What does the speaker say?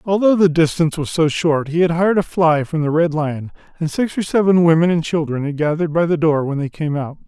Although the distance was so short, he had hired a fly from the Red Lion, and 6 or 7 women and children had gathered by the door when they came out.